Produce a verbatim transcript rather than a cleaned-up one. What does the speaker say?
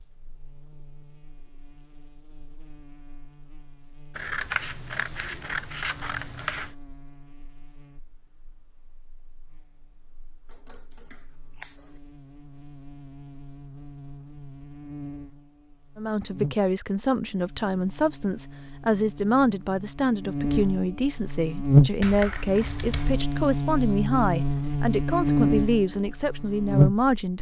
amount of vicarious consumption of time and substance as is demanded by the standard of pecuniary decency, which in their case is pitched correspondingly high, and it consequently leaves an exceptionally narrow margin